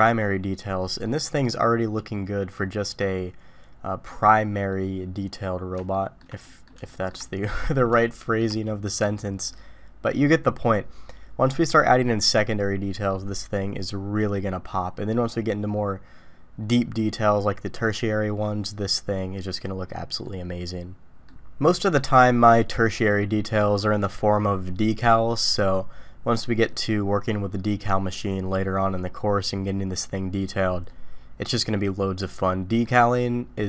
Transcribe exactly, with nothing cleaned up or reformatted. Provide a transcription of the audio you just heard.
primary details, and this thing's already looking good for just a uh, primary detailed robot, if if that's the the right phrasing of the sentence, but you get the point. Once we start adding in secondary details, this thing is really gonna pop, and then once we get into more deep details like the tertiary ones, this thing is just gonna look absolutely amazing. Most of the time my tertiary details are in the form of decals, so once we get to working with the decal machine later on in the course and getting this thing detailed, it's just going to be loads of fun. Decaling is